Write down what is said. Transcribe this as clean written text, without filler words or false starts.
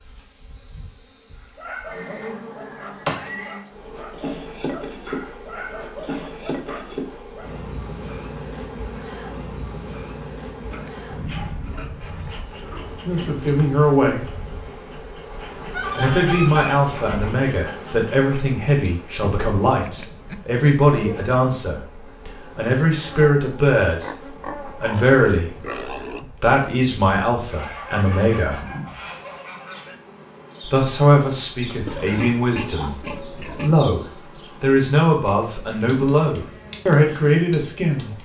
Just giving her away. If it be my Alpha and Omega, that everything heavy shall become light, every body a dancer, and every spirit a bird, and verily, that is my Alpha and Omega. Thus, however, speaketh alien wisdom. Lo, there is no above and no below. God had created a skin.